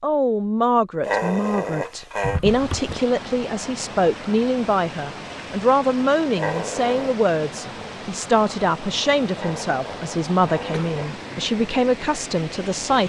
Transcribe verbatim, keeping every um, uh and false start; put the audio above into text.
Oh, Margaret, Margaret, inarticulately as he spoke, kneeling by her, and rather moaning than saying the words, he started up, ashamed of himself, as his mother came in, as she became accustomed to the sight